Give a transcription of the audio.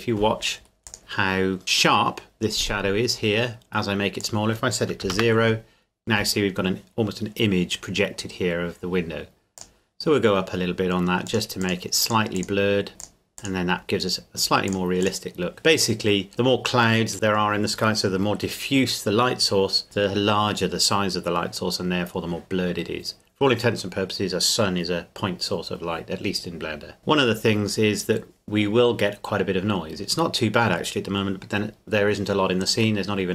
If you watch how sharp this shadow is here as I make it smaller, if I set it to 0, now see we've got almost an image projected here of the window. So we'll go up a little bit on that just to make it slightly blurred, and then that gives us a slightly more realistic look. Basically, the more clouds there are in the sky, so the more diffuse the light source, the larger the size of the light source, and therefore the more blurred it is. For all intents and purposes, a sun is a point source of light, at least in Blender. One of the things is that we will get quite a bit of noise. It's not too bad actually at the moment, but then there isn't a lot in the scene. There's not even